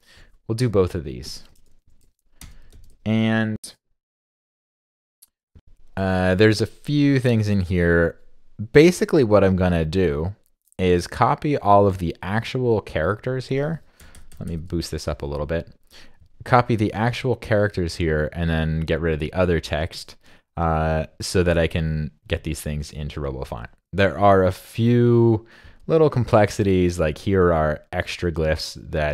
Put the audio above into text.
We'll do both of these. And there's a few things in here. Basically what I'm going to do is copy all of the actual characters here. Let me boost this up a little bit. Copy the actual characters here and then get rid of the other text so that I can get these things into RoboFont. There are a few little complexities, like here are extra glyphs that